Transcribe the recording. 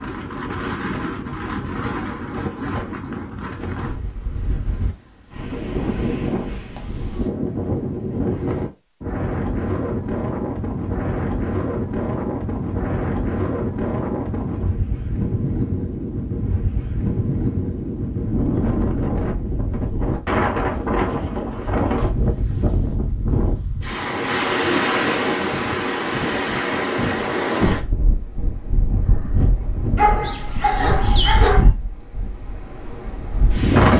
(no speech)